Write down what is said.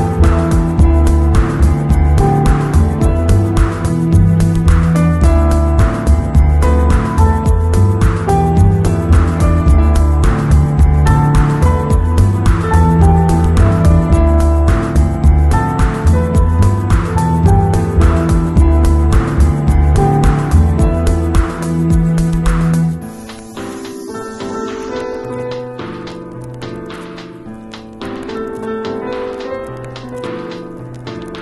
(no speech)